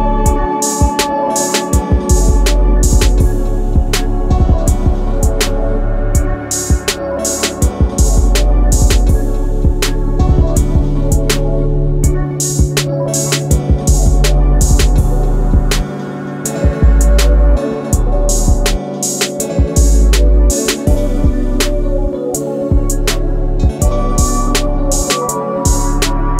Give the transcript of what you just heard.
(no speech)